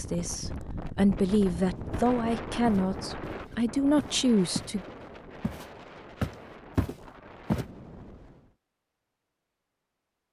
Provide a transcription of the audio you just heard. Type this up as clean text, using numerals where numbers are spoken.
this and believe that though I cannot, I do not choose to.